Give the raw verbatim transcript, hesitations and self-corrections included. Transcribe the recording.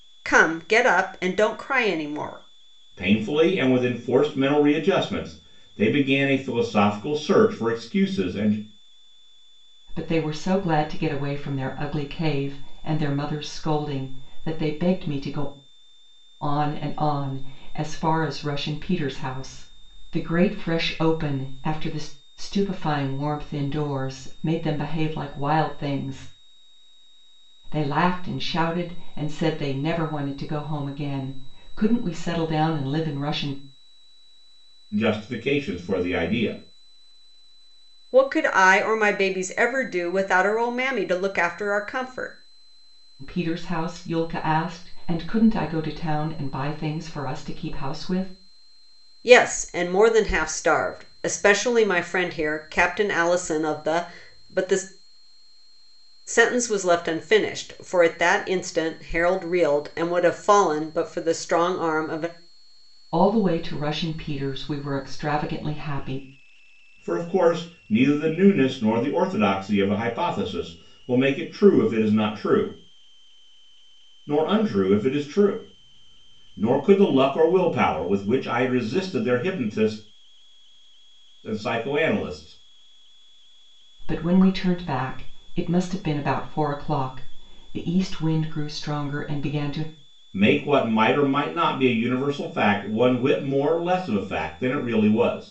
Come, get up, and don't cry any more." Painfully and with enforced mental readjustments, they began a philosophical search for excuses and... But they were so glad to get away from their ugly cave and their mother's scolding that they begged me to go on and on as far as Russian Peter's house. The great fresh open, after the stupefying warmth indoors, made them behave like wild things. They laughed and shouted and said they never wanted to go home again. Couldn't we settle down and live in Russian? Justifications for the idea. What could I or my babies ever do without our old mammy to look after our comfort? Peter's house, Yulka asked, and couldn't I go to town and buy things for us to keep house with? Yes, and more than half starved, especially my friend here, Captain Allison of the... But the sentence was left unfinished, for at that instant Harold reeled and would have fallen but for the strong arm of a... All the way to Russian Peter's we were extravagantly happy. For of course, neither the newness nor the orthodoxy of a hypothesis will make it true if it is not true, nor untrue if it is true. Nor could the luck or willpower with which I had resisted their hypnotists and psychoanalysts. But when we turned back, it must have been about four o'clock. The east wind grew stronger and began to make what might or might not be a universal fact one whit more or less of a fact than it really was.